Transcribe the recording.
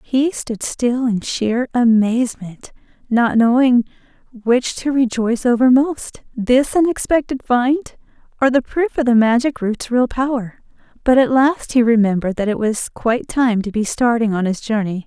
He stood still in sheer amazement, not knowing which to rejoice over most, this unexpected find, or the proof of the magic root's real power. But at last he remembered that it was quite time to be starting on his journey.